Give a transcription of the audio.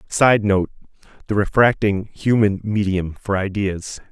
Side note: the refracting human medium for ideas.